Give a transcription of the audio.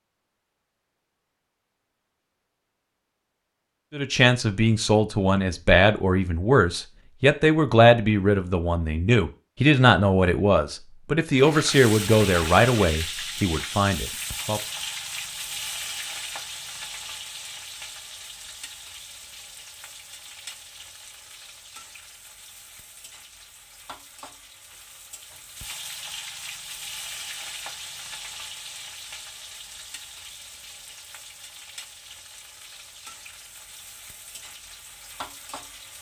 Stood a chance of being sold to one as bad or even worse, yet they were glad to be rid of the one they knew. He did not know what it was, but if the overseer would go there right away, he would find it.